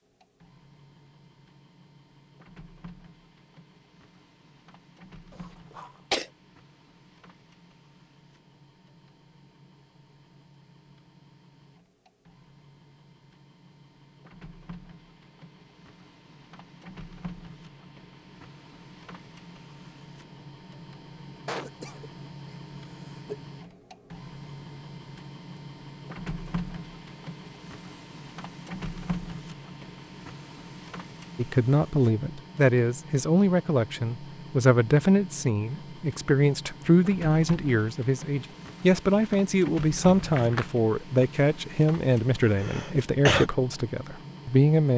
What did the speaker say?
He could not believe it. That is, his only recollection was of a definite scene, experienced through the eyes and ears of his agent. "Yes, but I fancy it will be some time before they catch him and Mr. Damon, if the airship holds together." Being a man